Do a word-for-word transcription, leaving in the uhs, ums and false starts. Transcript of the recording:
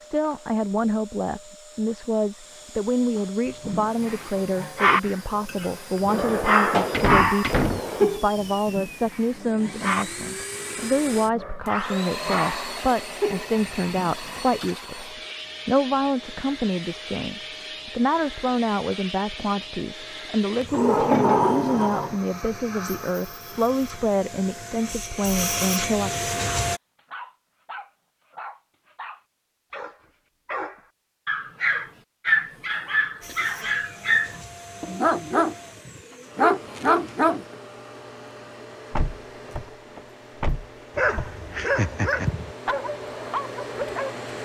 Still, I had one hope left, and this was that when we had reached the bottom of the crater, it would be impossible for Wanted Passage to go deeper, in spite of all the Saknussums and Iceland. A very wise precaution in itself, but, as things turned out, quite useless. No violence accompanied this change. The matter thrown out was in vast quantities, and the liquid material oozing out from the abysses of the earth slowly spread in extensive plains until I...